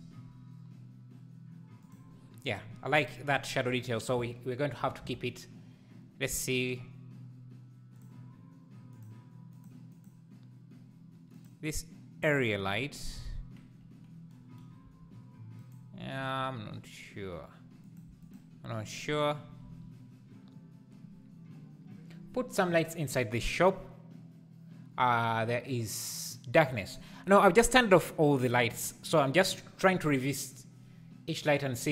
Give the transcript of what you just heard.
Yeah, I like that shadow detail, so we're going to have to keep it. Let's see. This area light. I'm not sure. I'm not sure. Put some lights inside the shop. There is darkness. No, I've just turned off all the lights, so I'm just trying to revisit each light and see